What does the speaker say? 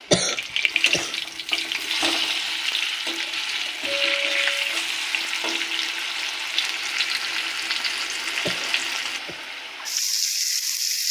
(no speech)